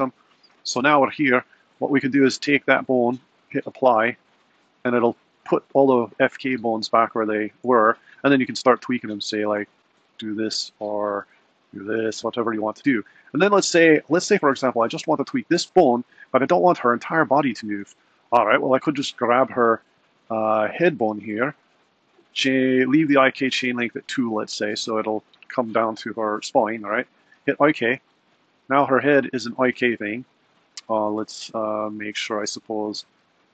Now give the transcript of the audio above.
So now we're here. What we can do is take that bone, hit apply, and it'll put all the FK bones back where they were, and then you can start tweaking them, say like do this or do this, whatever you want to do. And then let's say for example, I just want to tweak this bone, but I don't want her entire body to move. All right, well I could just grab her head bone here, leave the IK chain length at 2, let's say, so it'll come down to her spine, all right? Hit IK. Now her head is an IK thing. Let's make sure, I suppose,